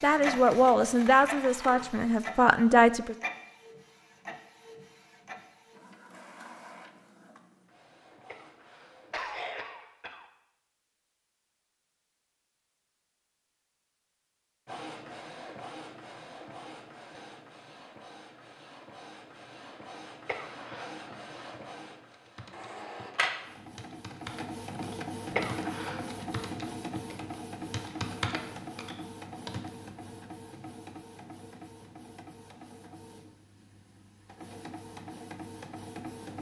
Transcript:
That is what Wallace and thousands of Scotchmen have fought and died to protect.